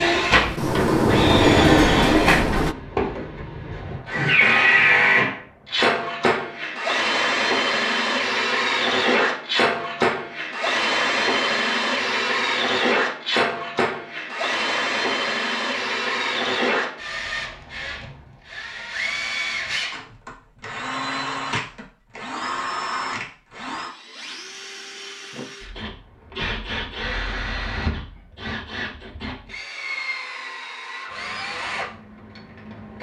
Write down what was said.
(no speech)